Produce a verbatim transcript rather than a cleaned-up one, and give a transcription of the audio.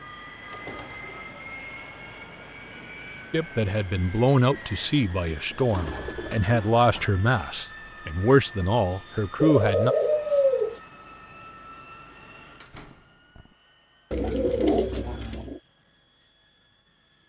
Ship that had been blown out to sea by a storm and had lost her masts, and worse than all, her crew had not...